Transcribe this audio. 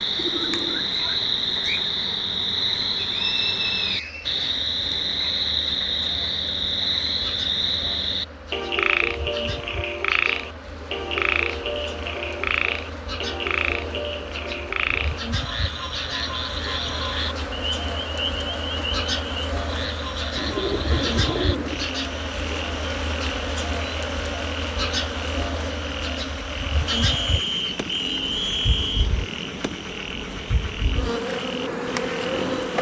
(no speech)